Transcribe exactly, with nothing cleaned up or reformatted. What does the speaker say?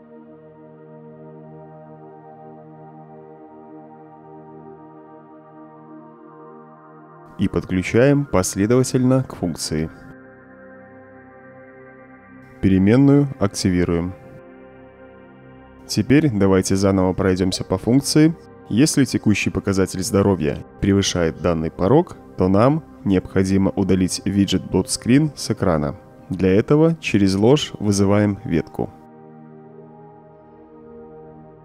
И подключаем последовательно к функции. Переменную активируем. Теперь давайте заново пройдемся по функции. Если текущий показатель здоровья превышает данный порог, то нам необходимо удалить виджет Blood Screen с экрана. Для этого через ложь вызываем ветку.